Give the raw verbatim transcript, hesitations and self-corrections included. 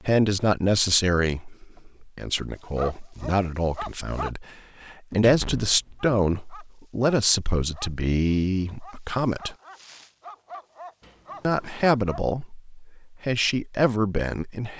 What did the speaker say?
"Hand is not necessary," answered Nicole, not at all confounded. "And as to the stone, let us suppose it to be a comet. Not habitable. Has she ever been inhabited?"